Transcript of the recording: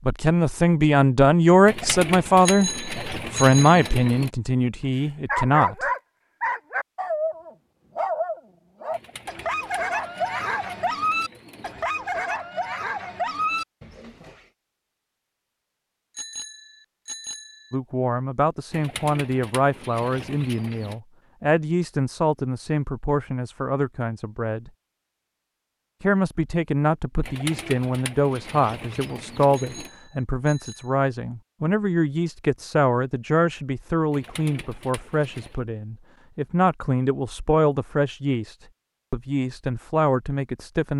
"But can the thing be undone, Yorick?" said my father. "For in my opinion," continued he, "it cannot." Lukewarm, about the same quantity of rye flour as Indian meal. Add yeast and salt in the same proportion as for other kinds of bread. Care must be taken not to put the yeast in when the dough is hot, as it will scald it, and prevents its rising. Whenever your yeast gets sour, the jar should be thoroughly cleaned before fresh is put in. If not cleaned, it will spoil the fresh yeast. Of yeast and flour to make it stiffen